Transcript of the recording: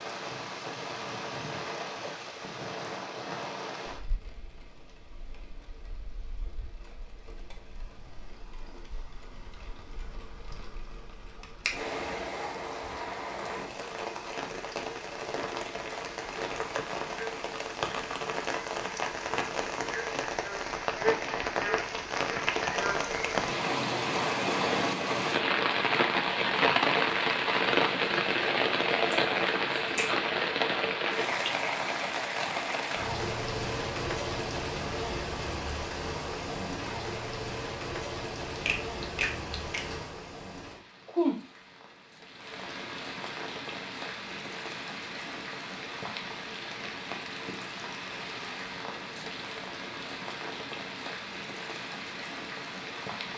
Cum?